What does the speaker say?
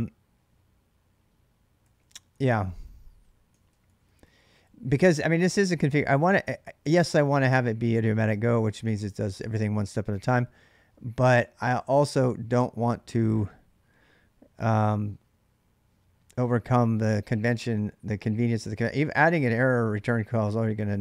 Yeah. Because, I mean, this is a config. I want to have it be Idiomatic Go, which means it does everything one step at a time. But I also don't want to overcome the convenience of the convention. Even adding an error return call is already going to